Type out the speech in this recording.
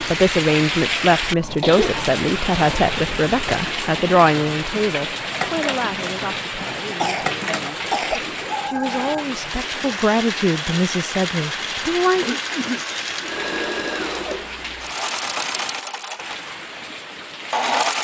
But this arrangement left Mr. Joseph Sedley tête-à-tête with Rebecca at the drawing-room table, where the latter was occupied in making amends. She was all respectful gratitude to Mrs. Sedley.